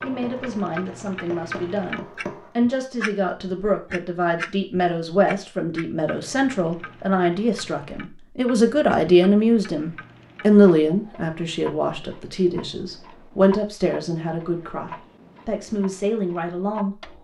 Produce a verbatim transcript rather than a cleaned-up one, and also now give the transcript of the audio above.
he made up his mind that something must be done. And just as he got to the brook that divides Deep Meadows West from Deep Meadows Central, an idea struck him. It was a good idea and amused him. And Lillian, after she had washed up the tea dishes, went upstairs and had a good cry. "Beck's smooth sailing right along,"